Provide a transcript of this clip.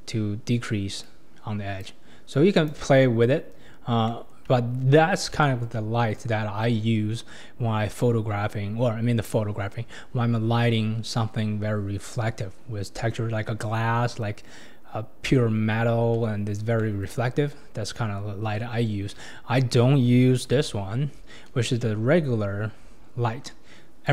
to decrease on the edge. So you can play with it, but that's kind of the light that I use when I'm photographing, or when I'm lighting something very reflective with texture like a glass, like a pure metal, and it's very reflective. That's kind of the light I use. I don't use this one, which is the regular light.